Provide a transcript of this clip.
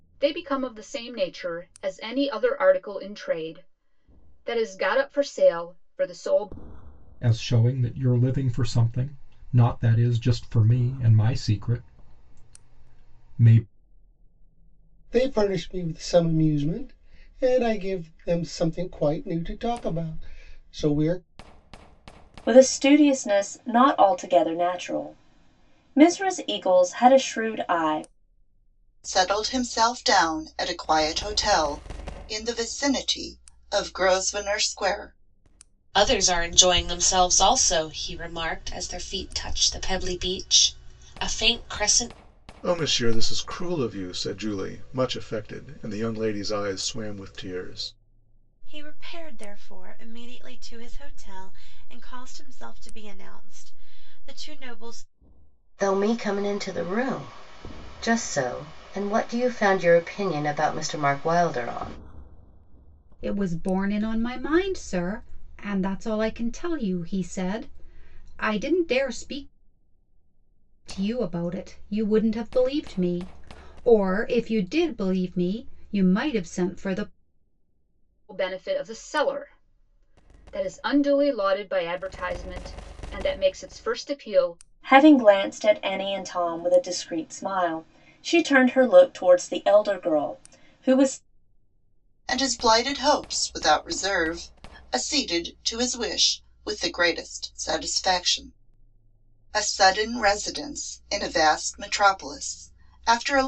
They become of the same nature as any other article in trade, that is got up for sale for the sole as showing that you're living for something, not that is just for me and my secret. Maybe they furnish me with some amusement, and I give them something quite new to talk about. So we're with a studiousness not altogether natural. Mrs. Eagles had a shrewd eye. Settled himself down at a quiet hotel in the vicinity of Grosvenor Square. Others are enjoying themselves also, he remarked as their feet touched the pebbly beach. A faint crescent. Oh, monsieur, this is cruel of you, said Julie, much affected, and the young lady's eyes swam with tears. He repaired, therefore, immediately to his hotel, and caused himself to be announced. The two nobles. Oh, me coming into the room. Just so. And what do you found your opinion about Mr. Mark Wilder on? It was borne in on my mind, sir, and that's all I can tell you, he said. I didn't dare speak to you about it. You wouldn't have believed me. Or, if you did believe me, you might have sent for the benefit of the seller, that is unduly lauded by advertisement, and that makes its first appeal. Having glanced at Annie and Tom with a discreet smile, she turned her look towards the elder girl, who was and his blighted hopes without reserve, acceded to his wish with the greatest satisfaction. A sudden residence in a vast metropolis, after a